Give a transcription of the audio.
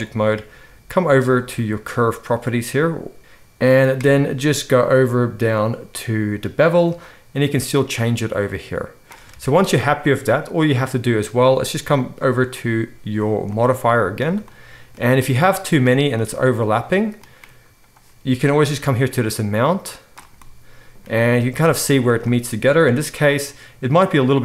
mode, come over to your curve properties here, and then just go over down to the bevel, and you can still change it over here. So once you're happy with that, all you have to do as well is just come over to your modifier again. And if you have too many and it's overlapping, you can always just come here to this amount, and you kind of see where it meets together. In this case, it might be a little bit